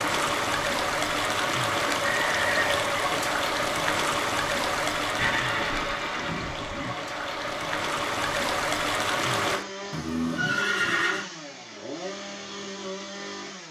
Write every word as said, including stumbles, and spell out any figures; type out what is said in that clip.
(no speech)